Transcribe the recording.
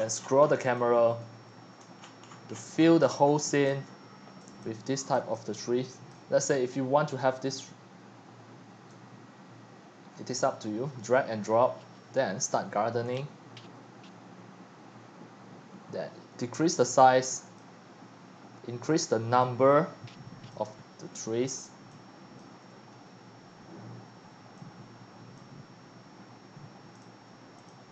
and scroll the camera to fill the whole scene with this type of the trees. Let's say if you want to have this, it is up to you. Drag and drop, then start gardening. Then decrease the size, increase the number of the trees.